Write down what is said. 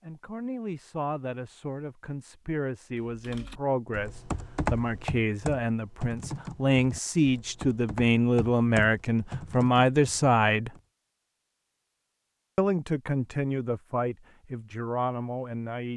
And Cornelis saw that a sort of conspiracy was in progress. The Marchesa and the Prince laying siege to the vain little American from either side, willing to continue the fight if Geronimo and Naiche